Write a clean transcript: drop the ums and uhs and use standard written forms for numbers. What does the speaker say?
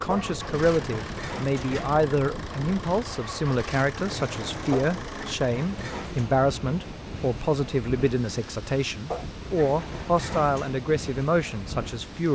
Conscious correlative may be either an impulse of similar character such as fear, shame, embarrassment, or positive libidinous excitation, or hostile and aggressive emotion such as fury.